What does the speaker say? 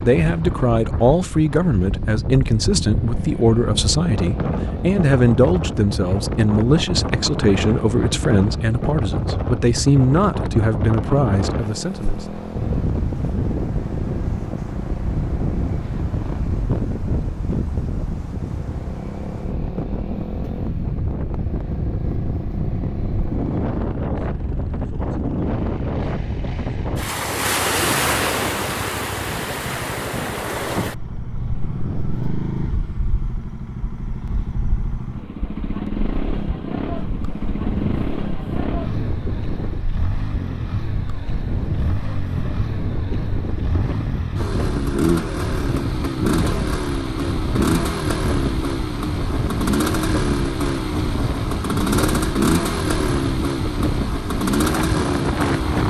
They have decried all free government as inconsistent with the order of society, and have indulged themselves in malicious exultation over its friends and partisans. But they seem not to have been apprised of the sentiments